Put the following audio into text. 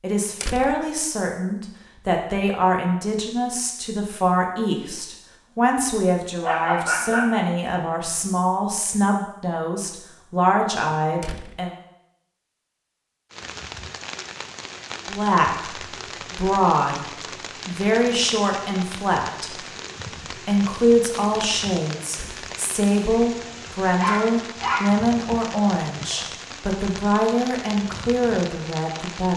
It is fairly certain that they are indigenous to the Far East, whence we have derived so many of our small, snub-nosed, large-eyed, and black, broad, very short and flat, includes all shades, sable, brindle, lemon, or orange, but the brighter and clearer the red, the better.